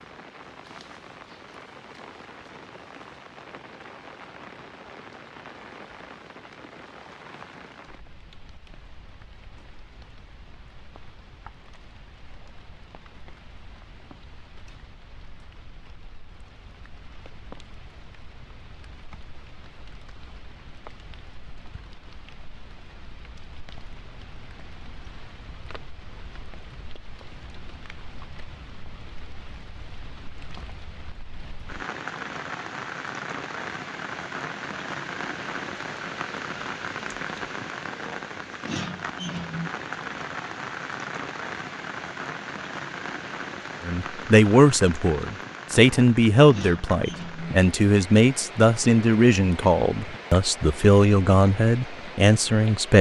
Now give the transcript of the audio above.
They were abhorred. Satan beheld their plight, and to his mates thus in derision called. Thus the filial Godhead, answering spake.